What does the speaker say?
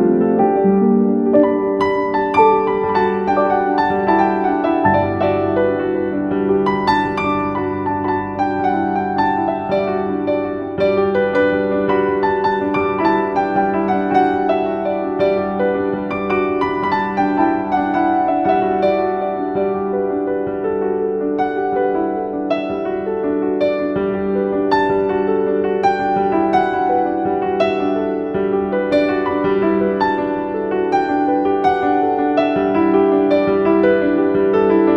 (no speech)